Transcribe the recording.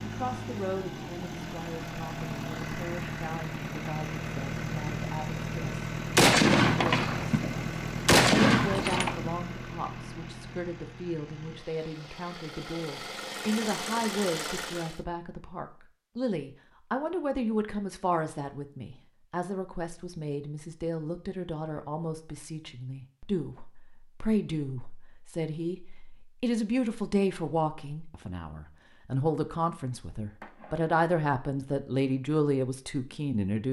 Across the road at the end of Squire's Common was a cleared valley divided itself from that of Abbott's Guest. Way back along the copse which skirted the field in which they had encountered the bull, into the high woods which were at the back of the park. "Lily, I wonder whether you would come as far as that with me." As the request was made, Mrs. Dale looked at her daughter almost beseechingly. "Do, pray do," said he. "It is a beautiful day for walking." Half an hour, and hold a conference with her. But it either happened that Lady Julia was too keen in her duty,